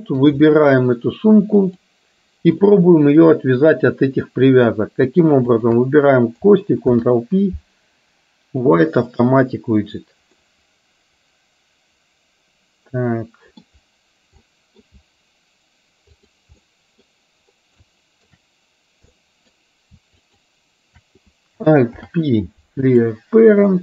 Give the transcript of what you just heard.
Выбираем эту сумку и пробуем ее отвязать от этих привязок. Каким образом? Выбираем кости, Ctrl-P, White Automatic Widget. Так. Alt-P, Clear Parent.